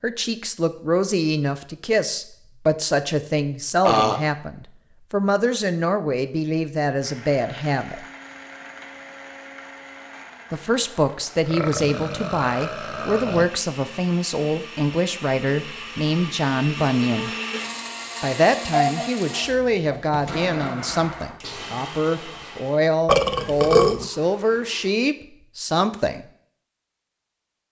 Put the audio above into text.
Her cheeks looked rosy enough to kiss, but such a thing seldom happened, for mothers in Norway believe that is a bad habit. The first books that he was able to buy were the works of a famous old English writer named John Bunyan. By that time, he would surely have got in on something. Copper, oil, gold, silver, sheep, something.